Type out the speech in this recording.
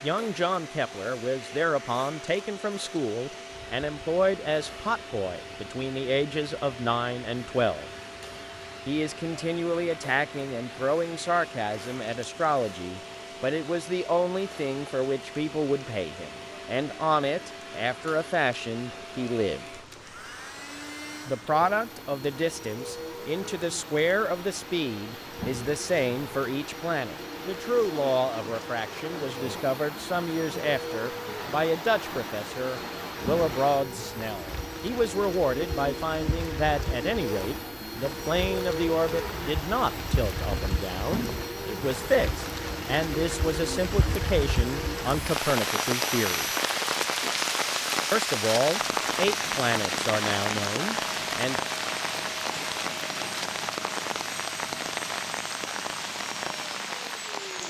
Young John Kepler was thereupon taken from school and employed as potboy between the ages of 9 and 12. He is continually attacking and throwing sarcasm at astrology, but it was the only thing for which people would pay him, and on it, after a fashion, he lived. The product of the distance into the square of the speed is the same for each planet. The true law of refraction was discovered some years after by a Dutch professor, Willebrod Snell. He was rewarded by finding that, at any rate, the plane of the orbit did not tilt up and down. It was fixed, and this was a simplification on Copernicus's theory. First of all, 8 planets are now known, and